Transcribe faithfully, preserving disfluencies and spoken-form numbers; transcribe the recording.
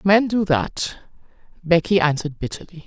Men do that, Becky answered bitterly.